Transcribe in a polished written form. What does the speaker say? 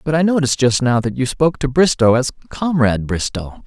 But I noticed just now that you spoke to Bristow as Comrade Bristow.